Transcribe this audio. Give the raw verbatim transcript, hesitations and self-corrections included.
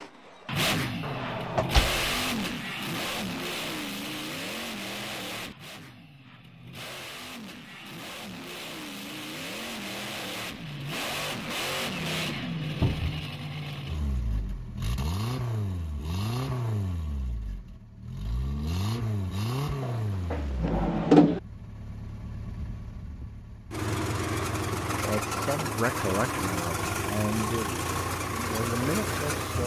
Recollection of, and it was a minute or so